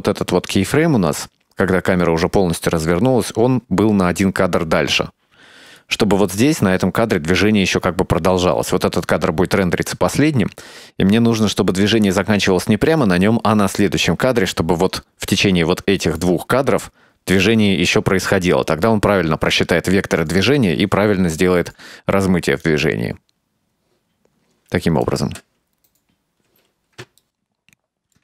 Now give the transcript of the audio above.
Вот этот вот кейфрейм у нас, когда камера уже полностью развернулась, он был на 1 кадр дальше. Чтобы вот здесь, на этом кадре, движение еще как бы продолжалось. Вот этот кадр будет рендериться последним, и мне нужно, чтобы движение заканчивалось не прямо на нем, а на следующем кадре, чтобы вот в течение вот этих 2 кадров движение еще происходило. Тогда он правильно просчитает векторы движения и правильно сделает размытие в движении. Таким образом.